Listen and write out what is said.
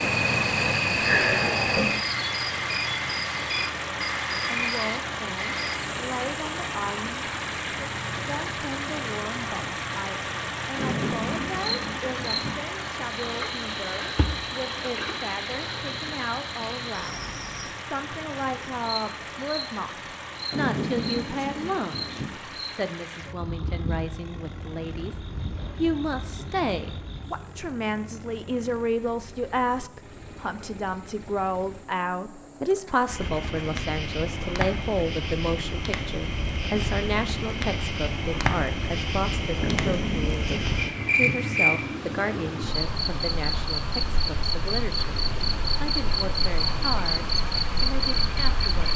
And yes, friends, light on the army don't turn the world back either. And I followed that reluctant shadow-looking bird with its feathers sticking out all around. Something like a wood moth. Not till you've had lunch, said Mrs. Wilmington, rising with the ladies. You must stay. What tremendously easy riddles you ask, Humpty Dumpty growled out. It is possible for Los Angeles to lay hold of the motion picture, as our national textbook in art has Boston appropriated to herself the guardianship of the national textbooks of literature. I didn't work very hard, and I didn't have to work